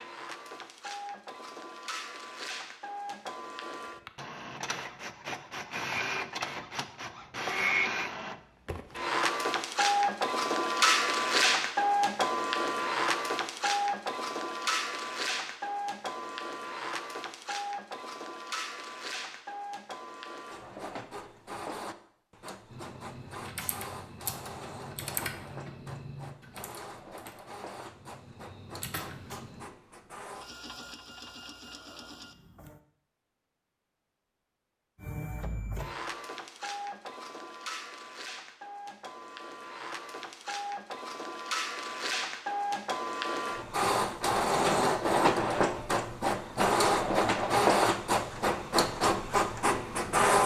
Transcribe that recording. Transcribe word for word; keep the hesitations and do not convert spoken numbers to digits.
(no speech)